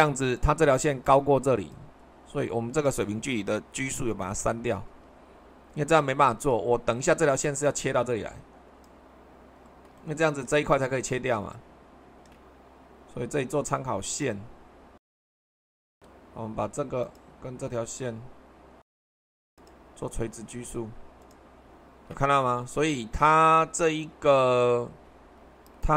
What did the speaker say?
这样子它这条线高过这里，所以我们这个水平距离的居数也把它删掉，因为这样没办法做。我等一下这条线是要切到这里来，因为这样子这一块才可以切掉嘛，所以这里做参考线。我们把这个跟这条线做垂直居数，有看到吗？所以它这一个。